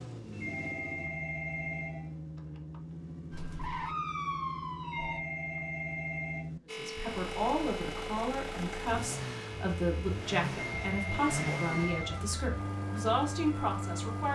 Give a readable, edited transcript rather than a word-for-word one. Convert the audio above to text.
It's peppered all over the collar and cuffs of the jacket, and if possible around the edge of the skirt. The exhausting process requires